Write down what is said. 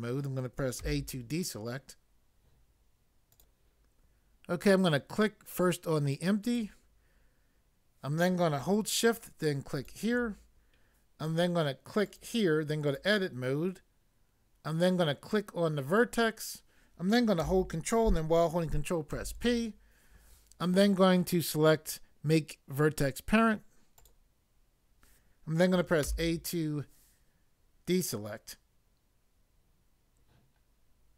mode. I'm going to press A to deselect. Okay, I'm going to click first on the empty. I'm then going to hold shift, then click here. I'm then going to click here, then go to edit mode. I'm then going to click on the vertex. I'm then going to hold control, and then while holding control, press P. I'm then going to select make vertex parent. I'm then going to press A to deselect.